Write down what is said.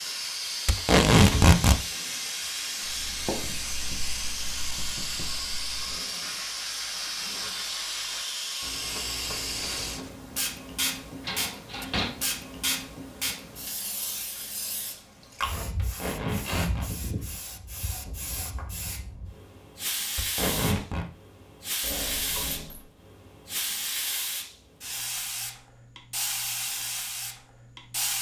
(no speech)